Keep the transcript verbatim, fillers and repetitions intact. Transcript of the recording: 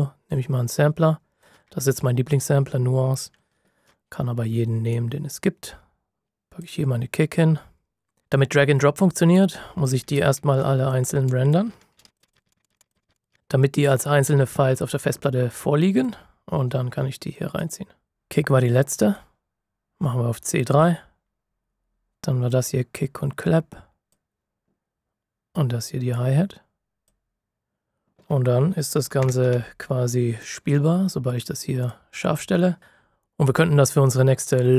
nehme ich mal einen Sampler. Das ist jetzt mein Lieblingssampler, Nuance. Kann aber jeden nehmen, den es gibt. Packe ich hier meine Kick hin. Damit Drag and Drop funktioniert, muss ich die erstmal alle einzeln rendern. Damit die als einzelne Files auf der Festplatte vorliegen. Und dann kann ich die hier reinziehen. Kick war die letzte. Machen wir auf C drei. Dann war das hier Kick und Clap. Und das hier die Hi-Hat. Und dann ist das Ganze quasi spielbar, sobald ich das hier scharf stelle. Und wir könnten das für unsere nächste